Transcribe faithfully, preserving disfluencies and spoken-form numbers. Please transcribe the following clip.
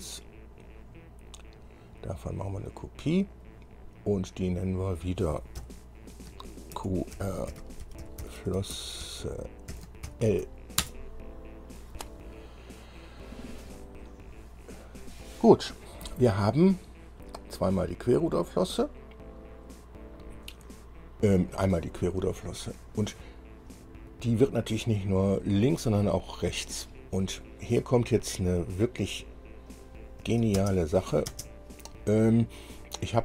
Davon machen wir eine Kopie und die nennen wir wieder Q R Flosse L. Gut, wir haben zweimal die Querruderflosse, ähm, einmal die Querruderflosse und die wird natürlich nicht nur links, sondern auch rechts. Und hier kommt jetzt eine wirklich geniale Sache. Ähm, ich habe